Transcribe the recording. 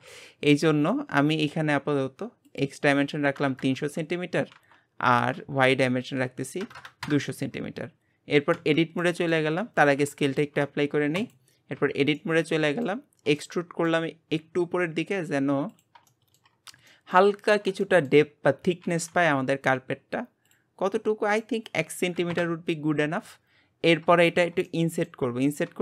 এই জন্য আমি এখানে আপাতত এক্স ডাইমেনশন রাখলাম 300 সেন্টিমিটার আর ওয়াই ডাইমেনশন রাখতেছি 200 সেন্টিমিটার। এরপর এডিট মোডে চলে গেলাম, তার আগে স্কেলটা একটু অ্যাপ্লাই করে নিই। এরপর এডিট মোডে চলে গেলাম, এক্সট্রুড করলাম একটু উপরের দিকে যেন হালকা কিছুটা ডেপথ বা থিকনেস পায় আমাদের কার্পেটটা। কতটুকু? I think 1 centimetre would be good enough. এরপরে এটা একটু ইনসেট করব।